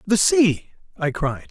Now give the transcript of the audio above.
"The sea!" I cried.